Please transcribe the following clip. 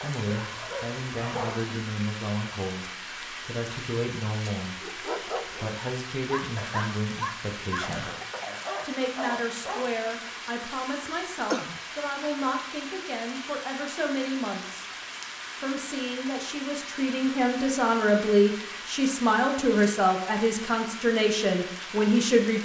Anyway, having done all the Jamaimas all on hold, could articulate no more, but hesitated in trembling expectation. To make matters square, I promise myself that I will not think again for ever so many months. From seeing that she was treating him dishonorably, she smiled to herself at his consternation when he should return.